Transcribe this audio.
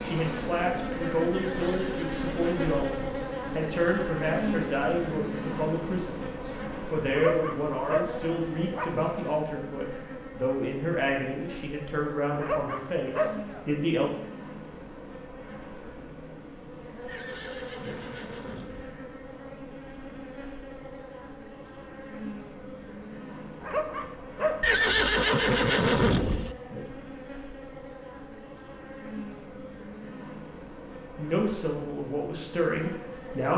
She had clasped the golden pillars which supported the altar, and turned perhaps her dying look upon the crucifix, for there but one arm still wreathed about the altar foot, though in her agony she had turned round upon her face, hid the elder. No syllable of what was stirring now